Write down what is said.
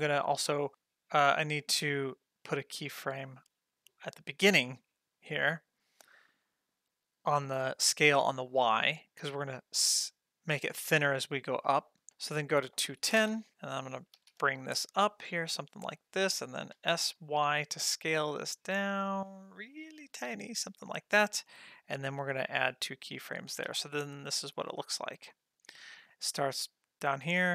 gonna also I need to put a keyframe at the beginning here on the scale on the Y, because we're gonna make it thinner as we go up. So then go to 210, and I'm gonna bring this up here, something like this, and then SY to scale this down really tiny, something like that. And then we're gonna add 2 keyframes there. So then this is what it looks like. It starts down here,